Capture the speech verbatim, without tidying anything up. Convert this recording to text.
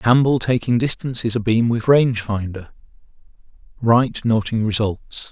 Handball taking distance is a beam with rangefinder. Right noting results.